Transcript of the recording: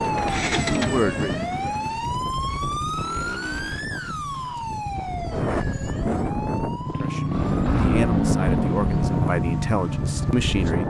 Word written. The animal side of the organism by the intelligence, machinery,